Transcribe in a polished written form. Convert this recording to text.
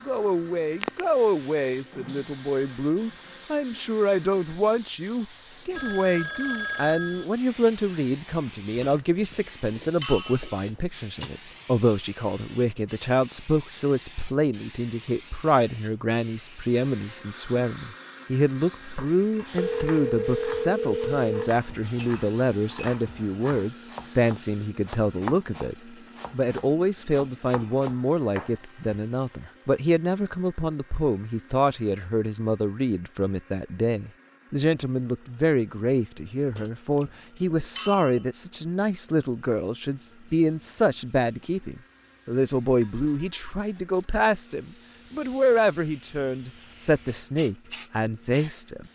Go away, said Little Boy Blue. I'm sure I don't want you. Get away, do. And when you've learned to read, come to me and I'll give you 6pence and a book with fine pictures in it. Although she called her wicked, the child spoke so as plainly to indicate pride in her granny's preeminence in swearing. He had looked through and through the book several times after he knew the letters and a few words, fancying he could tell the look of it, but had always failed to find one more like it than another. But he had never come upon the poem he thought he had heard his mother read from it that day. The gentleman looked very grave to hear her, for he was sorry that such a nice little girl should be in such bad keeping. Little Boy Blue, he tried to go past him, but wherever he turned, sat the snake and faced him.